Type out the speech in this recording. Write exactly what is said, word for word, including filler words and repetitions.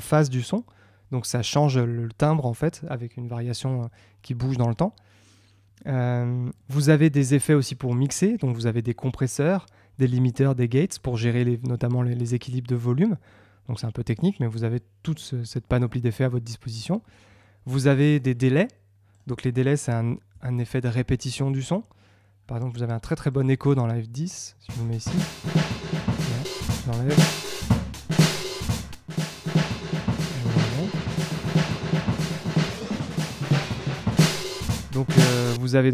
phase du son. Donc ça change le timbre en fait, avec une variation qui bouge dans le temps. Euh, vous avez des effets aussi pour mixer, donc vous avez des compresseurs, des limiteurs, des gates pour gérer les, notamment les, les équilibres de volume. Donc c'est un peu technique, mais vous avez toute ce, cette panoplie d'effets à votre disposition. Vous avez des délais. Donc les délais, c'est un, un effet de répétition du son. Par exemple, vous avez un très très bon écho dans la F dix, si je vous mets ici. Voilà, j'enlève. Donc euh, vous avez